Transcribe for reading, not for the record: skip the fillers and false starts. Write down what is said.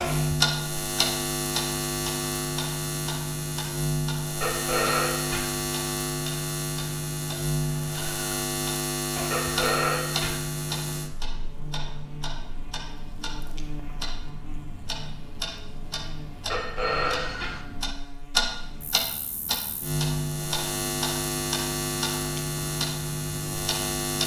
(no speech)